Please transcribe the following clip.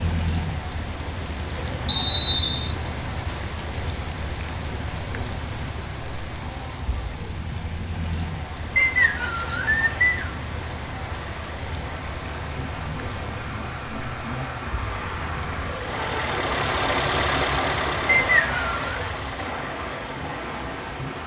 (no speech)